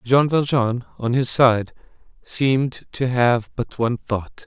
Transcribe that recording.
Jean Valjean, on his side, seemed to have but one thought.